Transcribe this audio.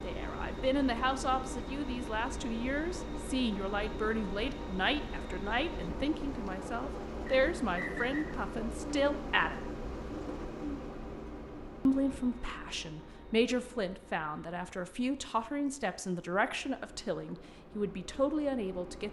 There, I've been in the house opposite you these last 2 years, seeing your light burning late night after night and thinking to myself, there's my friend Puffin still at it. Trembling from passion, Major Flint found that after a few tottering steps in the direction of Tilling, he would be totally unable to get